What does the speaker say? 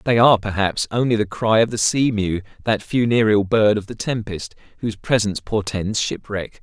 They are perhaps only the cry of the sea mew, that funereal bird of the tempest, whose presence portends shipwreck.